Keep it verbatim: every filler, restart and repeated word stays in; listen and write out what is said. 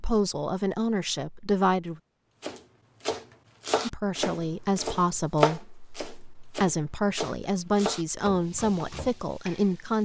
proposal of an ownership divided impartially as possible, as impartially as Bunchy's own somewhat fickle and inconsistent